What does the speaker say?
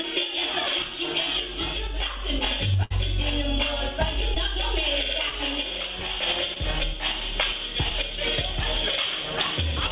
(no speech)